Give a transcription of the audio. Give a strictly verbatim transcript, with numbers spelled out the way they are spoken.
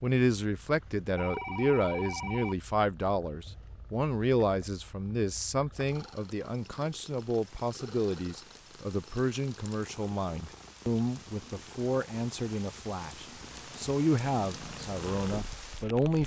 When it is reflected that a lira is nearly five dollars, one realizes from this something of the unconscionable possibilities of the Persian commercial mind. With the four answered in a flash, "So you have, Savarona, but only